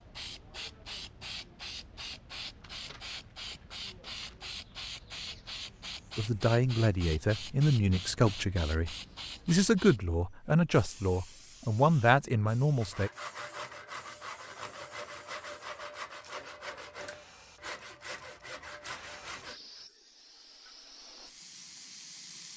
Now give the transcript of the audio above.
Of the dying gladiator in the Munich Sculpture Gallery. This is a good law and a just law, and one that, in my normal state,